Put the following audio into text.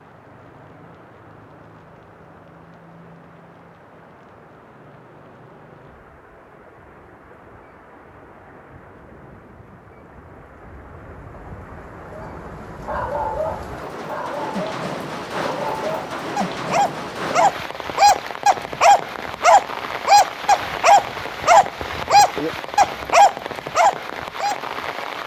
(no speech)